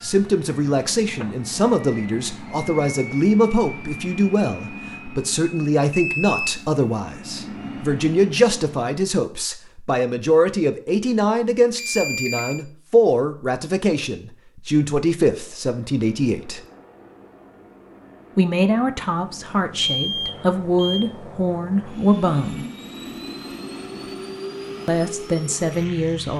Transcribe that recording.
Symptoms of relaxation in some of the leaders authorize a gleam of hope if you do well, but certainly I think not otherwise. Virginia justified his hopes by a majority of 89 against 79 for ratification, June 25th, 1788. We made our tops heart-shaped, of wood, horn, or bone. Less than 7 years old.